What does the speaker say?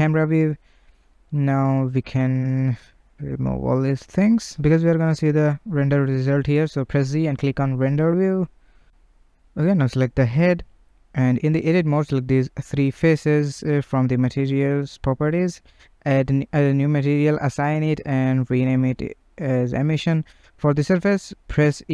camera view. Now we can remove all these things because we are going to see the render result here. So press Z and click on render view. Okay, now select the head, and in the edit mode select these 3 faces from the materials properties. Add a new material, assign it and rename it as emission. For the surface, press